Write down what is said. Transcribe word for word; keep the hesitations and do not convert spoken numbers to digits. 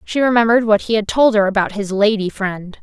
She remembered what he had told her about his lady friend.